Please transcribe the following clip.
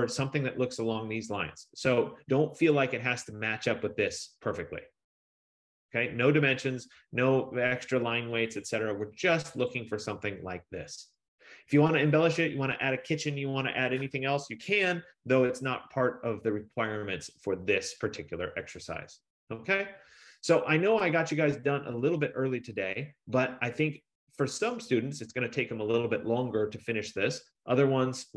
something that looks along these lines. So don't feel like it has to match up with this perfectly. Okay, no dimensions, no extra line weights, etc. We're just looking for something like this. If you want to embellish it, you want to add a kitchen, you want to add anything else, you can, though it's not part of the requirements for this particular exercise. Okay, so I know I got you guys done a little bit early today, but I think for some students, it's going to take them a little bit longer to finish this. Other ones